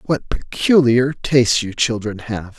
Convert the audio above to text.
What peculiar tastes you children have!